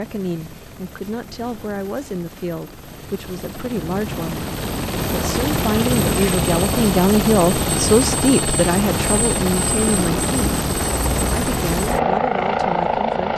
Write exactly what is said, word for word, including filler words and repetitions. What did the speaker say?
reckoning, and could not tell where I was in the field, which was a pretty large one. But soon finding that we were galloping down a hill so steep that I had trouble in retaining my seat, I began, not at all to my comfort,